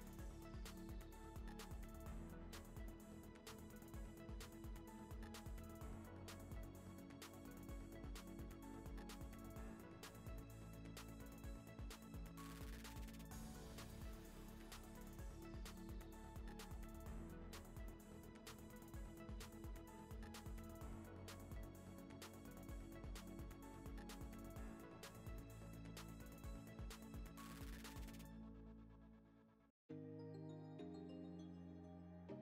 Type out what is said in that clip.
(no speech)